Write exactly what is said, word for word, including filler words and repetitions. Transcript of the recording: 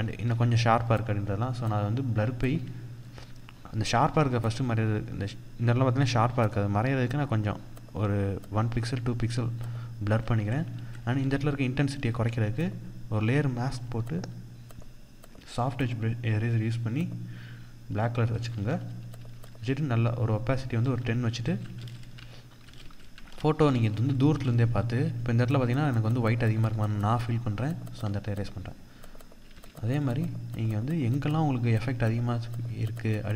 And இன்னும் கொஞ்சம் ஷார்ப்பாக இருக்குது அப்படின்றதெல்லாம். ஸோ நான் வந்து பிளர் போய் அந்த ஷார்ப்பாக இருக்க ஃபஸ்ட்டு மறையாது, இந்த இந்த இடத்துல பார்த்தீங்கன்னா ஷார்ப்பாக இருக்காது, மறையிறதுக்கு நான் கொஞ்சம் ஒரு one pixel two pixel blur பண்ணிக்கிறேன். அண்ட் இந்த இடத்துல இருக்க இன்டென்சிட்டியை குறைக்கிறதுக்கு ஒரு லேயர் மாஸ்க் போட்டு சாஃப்ட் எட்ஜ் எரேசர் யூஸ் பண்ணி பிளாக் கலர் வச்சுக்கோங்க. வச்சுட்டு நல்லா ஒரு ஒப்பாசிட்டி வந்து ஒரு டென் வச்சுட்டு ஃபோட்டோ நீங்கள் வந்து தூரத்துலேருந்தே பார்த்து இப்போ இந்த இடத்துல பார்த்தீங்கன்னா எனக்கு வந்து ஒயிட் அதிகமாக இருக்குமான்னு நான் ஃபீல் பண்ணுறேன். ஸோ அந்த இடத்த எரேஸ் பண்ணுறேன். அதே மாதிரி நீங்கள் வந்து எங்கெல்லாம் உங்களுக்கு எஃபெக்ட் அதிகமாக இருக்குது